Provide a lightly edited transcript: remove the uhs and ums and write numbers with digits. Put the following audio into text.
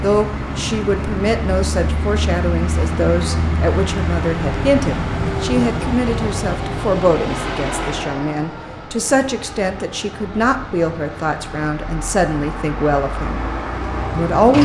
though she would permit no such foreshadowings as those at which her mother had hinted. She had committed herself to forebodings against this young man, to such extent that she could not wheel her thoughts round and suddenly think well of him. Would always